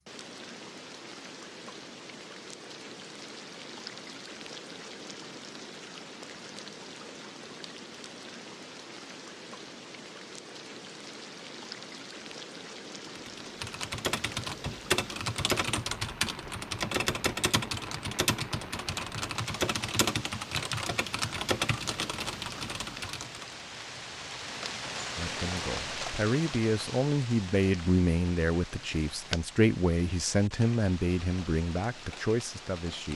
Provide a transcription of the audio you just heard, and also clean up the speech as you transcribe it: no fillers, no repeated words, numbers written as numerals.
Aribius only he bade remain there with the chiefs, and straightway he sent him and bade him bring back the choicest of his sheep.